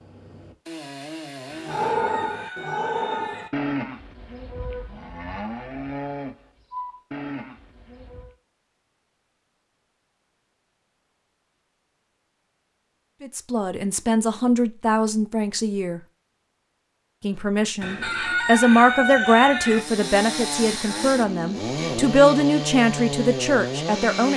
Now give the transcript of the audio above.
Spits blood and spends 100,000 francs a year. Taking permission, as a mark of their gratitude for the benefits he had conferred on them, to build a new chantry to the church at their own